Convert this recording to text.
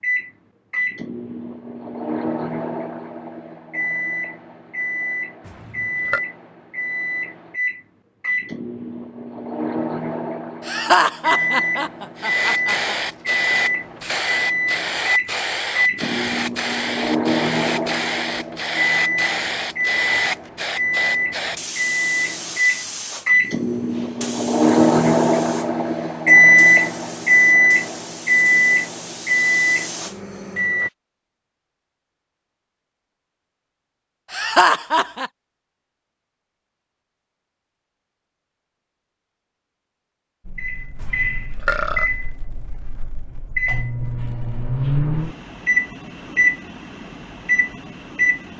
(no speech)